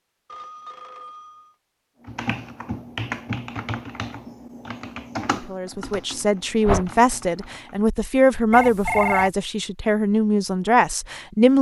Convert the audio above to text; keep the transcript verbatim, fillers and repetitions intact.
With which said tree was infested, and with the fear of her mother before her eyes if she should tear her new muslin dress, Nimue